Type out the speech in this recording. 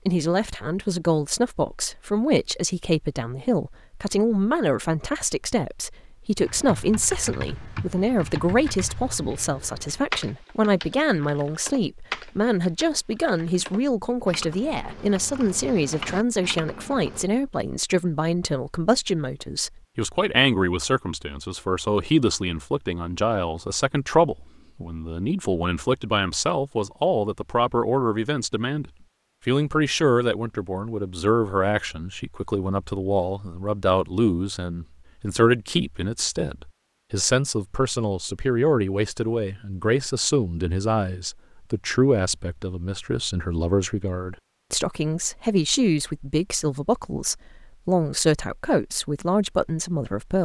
In his left hand was a gold snuff-box, from which, as he capered down the hill, cutting all manner of fantastic steps, he took snuff incessantly, with an air of the greatest possible self-satisfaction. When I began my long sleep, man had just begun his real conquest of the air in a sudden series of transoceanic flights in airplanes driven by internal combustion motors. He was quite angry with circumstances for so heedlessly inflicting on Giles a second trouble, when the needful one inflicted by himself was all that the proper order of events demanded. Feeling pretty sure that Winterbourne would observe her action, she quickly went up to the wall and rubbed out lose and inserted keep in its stead. His sense of personal superiority wasted away, and Grace assumed in his eyes the true aspect of a mistress in her lover's regard. Stockings, heavy shoes with big silver buckles, long surtout coats with large buttons and mother-of-pearl.